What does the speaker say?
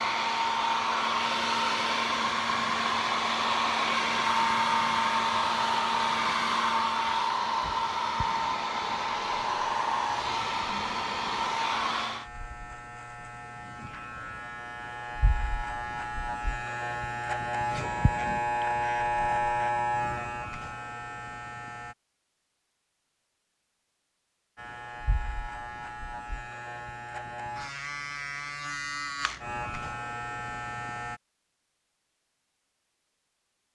(no speech)